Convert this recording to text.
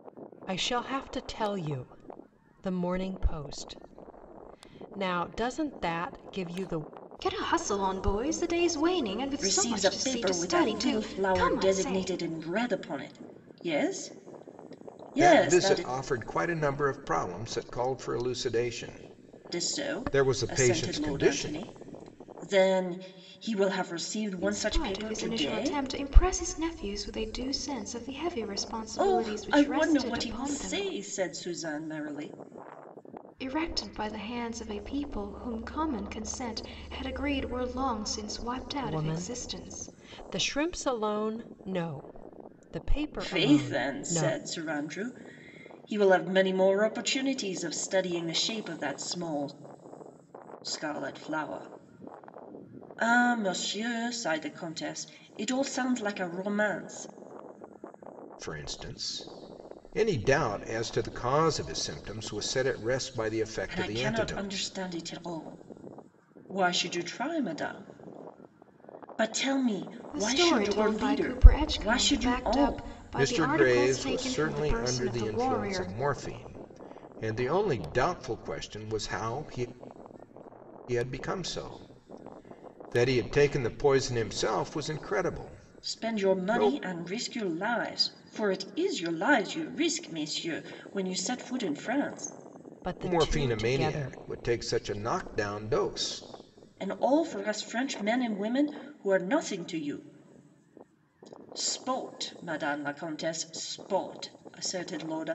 I shall have to tell you. The Morning Post. Now, doesn't that give you the... Get a hustle on, boys. The day's waning, and with so much to see to study, too. Receives a paper with a flower designated in red upon it. Yes? Yes, that visit offered quite a number of problems that called for elucidation. So? There was a patient's condition. Then he will have received one such paper today? In spite of his initial attempt to impress his nephews with a due sense of the heavy responsibilities which rested upon them. I wonder what he will say, said Suzanne merrily. Erected by the hands of a people whom common consent had agreed were long since wiped out of existence. The shrimps alone, no. The paper Faith, alone, then, no. Said Sir Andrew. He will have many more opportunities of studying the shape of that small scarlet flower. Ah, monsieur, sighed the Comtesse, it all sounds like a romance. For instance, any doubt as to the cause of his symptoms was set at rest by the effect of the antidote. I cannot understand it at all. Why should you try, madame? But tell me, why should our leader, why should you all? Mr. Graves was certainly under the influence of morphine, and the only doubtful question was how he had become so. That he had taken the poison himself was incredible. Spend your money and risk your lives, for it is your lives you risk, messieurs, when you set foot in France. But the morphinomaniac would take such a knockdown dose. And all for us French men and women who are nothing to you. Sport, Madame la Comtesse, sport, asserted Lord